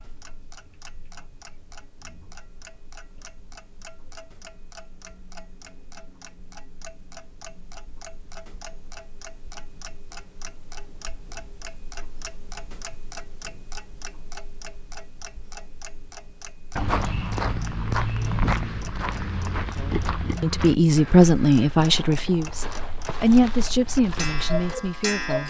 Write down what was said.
To be easy presently if I should refuse. And yet this gypsy information makes me fearful.